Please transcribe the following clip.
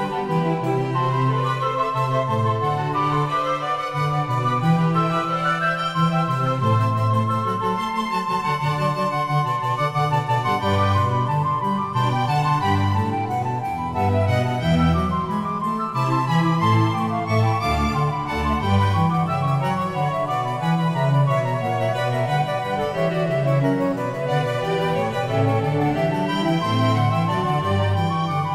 (no speech)